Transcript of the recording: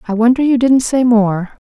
I wonder you didn't say more.